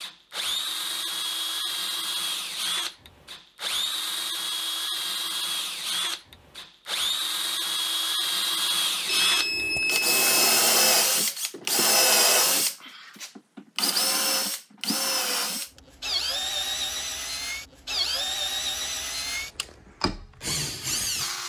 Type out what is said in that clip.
(no speech)